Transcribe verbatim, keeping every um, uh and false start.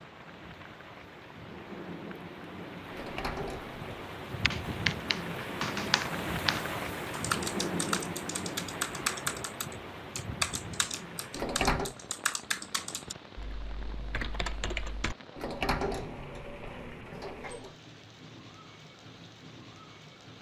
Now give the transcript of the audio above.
(no speech)